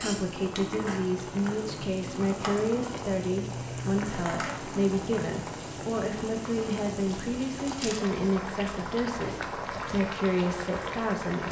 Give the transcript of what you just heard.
complicate the disease, in which case mercurius 30 pellet may be given, or if mercury had been previously taken in excessive doses, mercurius 6000